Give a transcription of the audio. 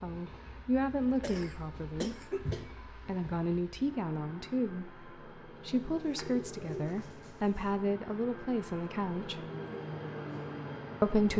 Oh, you haven't looked at me properly. And I've got a new tea gown on, too. She pulled her skirts together and patted a little place on the couch. Open to